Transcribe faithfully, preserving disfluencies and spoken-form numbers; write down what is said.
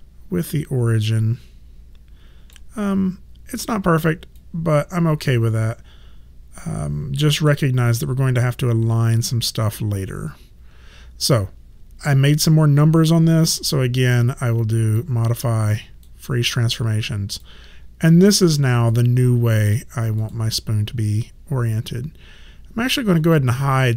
with the origin. Um, it's not perfect, but I'm okay with that. Um, just recognize that we're going to have to align some stuff later. So I made some more numbers on this. So again, I will do modify freeze transformations. And this is now the new way I want my spoon to be oriented. I'm actually going to go ahead and hide